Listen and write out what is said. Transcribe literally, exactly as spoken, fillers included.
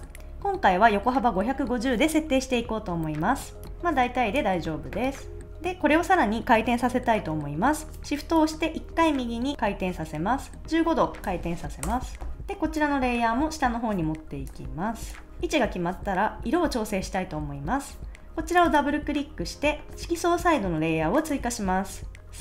今回は横幅ごひゃくごじゅうで設定していこうと思います。まあ大体で大丈夫です。で、これをさらに回転させたいと思います。シフトを押していっかい右に回転させます。じゅうごど回転させます。で、こちらのレイヤーも下の方に持っていきます。位置が決まったら色を調整したいと思います。こちらをダブルクリックして色相サイドのレイヤーを追加します。